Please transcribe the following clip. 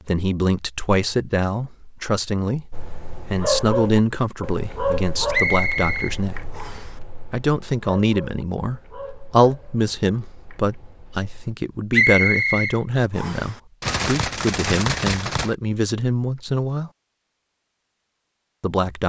Then he blinked twice at Dal, trustingly, and snuggled in comfortably against the Black Doctor's neck. "I don't think I'll need him anymore. I'll miss him, but I think it would be better if I don't have him now. Be good to him and let me visit him once in a while." The Black